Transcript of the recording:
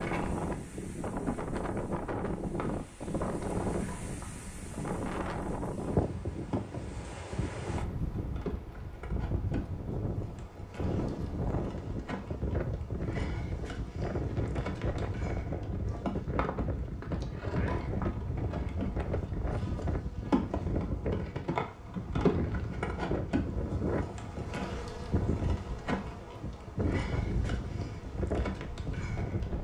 (no speech)